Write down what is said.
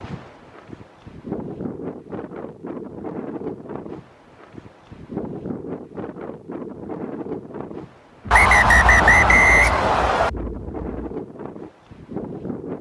(no speech)